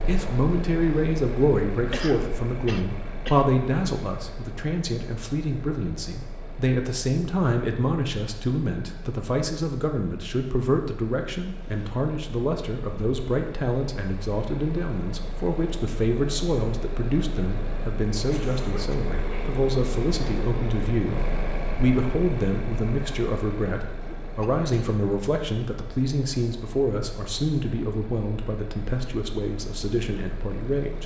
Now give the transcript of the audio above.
If momentary rays of glory break forth from the gloom, while they dazzle us with a transient and fleeting brilliancy, they at the same time admonish us to lament that the vices of government should pervert the direction and tarnish the luster of those bright talents and exalted endowments for which the favored soils that produced them have been so justly celebrated. Intervals of felicity open to view, we behold them with a mixture of regret, arising from the reflection that the pleasing scenes before us are soon to be overwhelmed by the tempestuous waves of sedition and party rage.